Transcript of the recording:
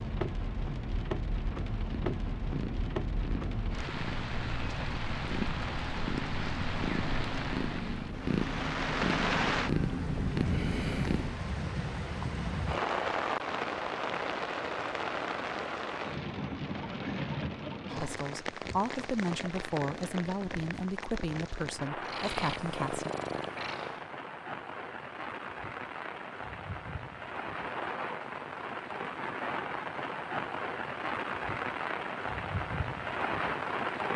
All have been mentioned before as enveloping and equipping the person of Captain Castle.